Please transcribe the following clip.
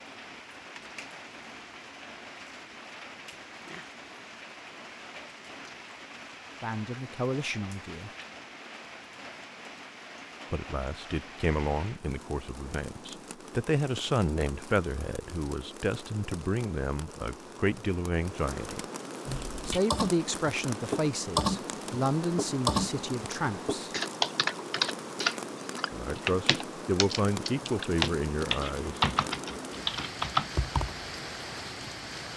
Abandon the coalition idea. But at last it came along, in the course of events, that they had a son named Featherhead who was destined to bring them a great deal of anxiety. Save for the expression of the faces, London seemed a city of tramps. I trust you will find equal favor in your eyes.